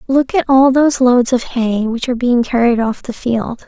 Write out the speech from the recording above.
Look at all those loads of hay which are being carried off the field.